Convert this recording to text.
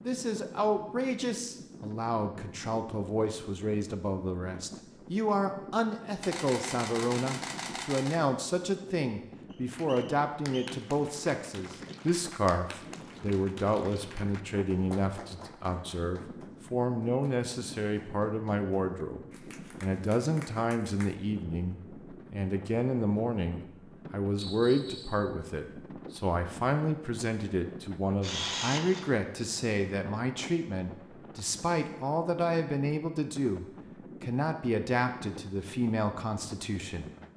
This is outrageous. A loud contralto voice was raised above the rest. You are unethical, Savarona, to announce such a thing before adapting it to both sexes. This scarf, they were doubtless penetrating enough to observe, formed no necessary part of my wardrobe, and 12 times in the evening, and again in the morning, I was worried to part with it, so I finally presented it to one of them. I regret to say that my treatment, despite all that I have been able to do, cannot be adapted to the female constitution.